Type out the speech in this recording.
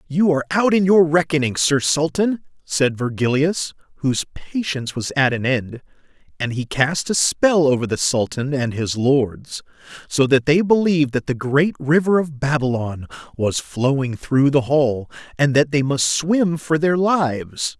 "You are out in your reckoning, Sir Sultan," said Virgilius, whose patience was at an end, and he cast a spell over the Sultan and his lords, so that they believed that the great river of Babylon was flowing through the hall, and that they must swim for their lives.